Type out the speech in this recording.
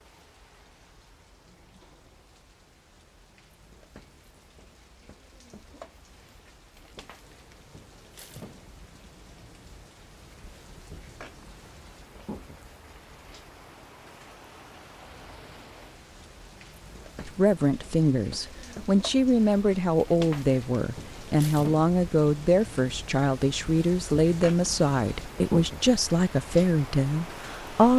Reverent fingers, when she remembered how old they were and how long ago their first childish readers laid them aside. It was just like a fairy tale.